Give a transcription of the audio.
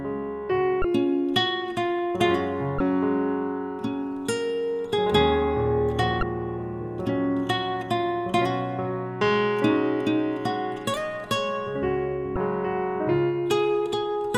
(no speech)